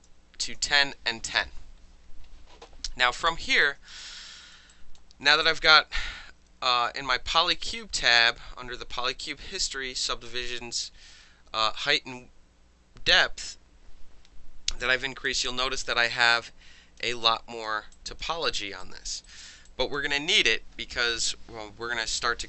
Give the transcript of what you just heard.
to 10 and 10. Now from here, now that I've got in my Polycube tab, under the Polycube history, subdivisions, height and depth that I've increased, you'll notice that I have a lot more topology on this. But we're going to need it because, well, we're going to start to